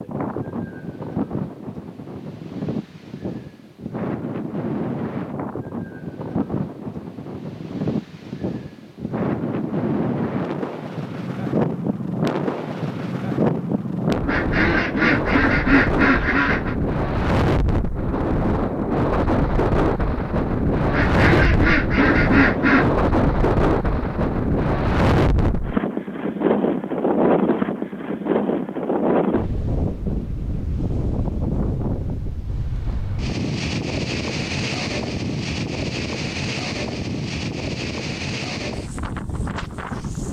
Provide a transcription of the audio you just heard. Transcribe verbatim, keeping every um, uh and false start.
(no speech)